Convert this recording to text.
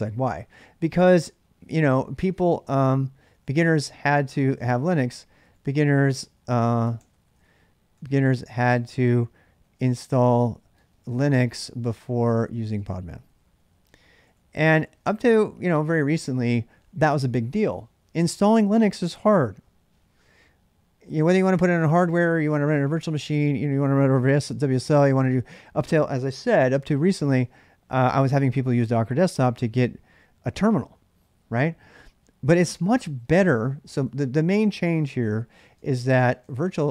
Why? Because, you know, people, beginners had to have Linux. Beginners had to install Linux before using Podman. And up to, you know, very recently, that was a big deal. Installing Linux is hard. You know, whether you want to put it in hardware, you want to run it on a virtual machine, you know, you want to run it over WSL, you want to do up to, as I said, up to recently, I was having people use Docker Desktop to get a terminal, right? But it's much better. So the main change here is that virtual